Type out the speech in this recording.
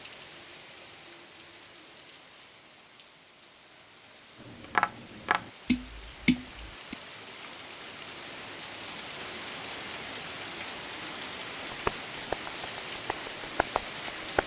(no speech)